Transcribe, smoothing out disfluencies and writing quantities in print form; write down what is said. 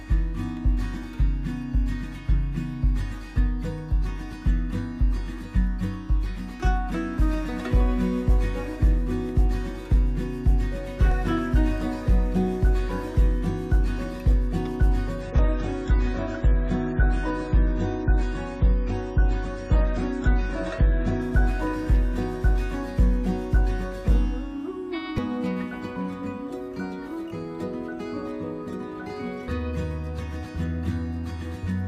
(no speech)